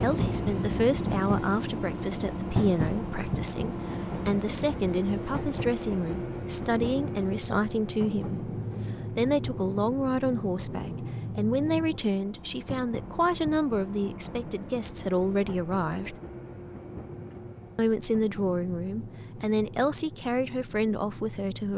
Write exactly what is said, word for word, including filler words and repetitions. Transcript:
Elsie spent the first hour after breakfast at the piano, practicing, and the second in her papa's dressing room, studying and reciting to him. Then they took a long ride on horseback, and when they returned, she found that quite a number of the expected guests had already arrived. Moments in the drawing room, and then Elsie carried her friend off with her to her